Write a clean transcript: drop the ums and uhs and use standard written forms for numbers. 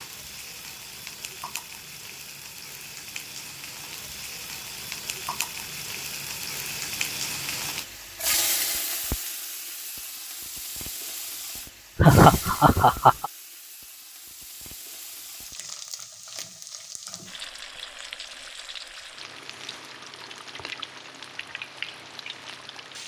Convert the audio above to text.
(no speech)